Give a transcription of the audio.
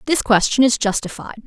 This question is justified.